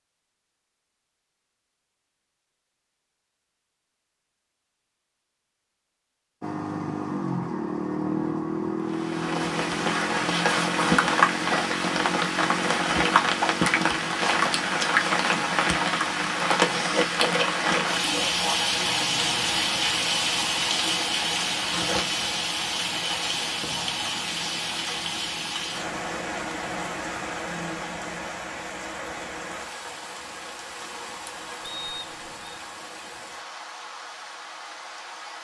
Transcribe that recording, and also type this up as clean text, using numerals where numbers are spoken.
(no speech)